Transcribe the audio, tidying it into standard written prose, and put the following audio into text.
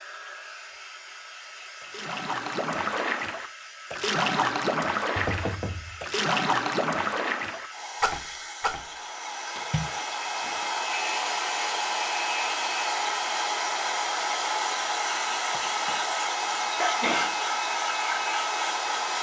(no speech)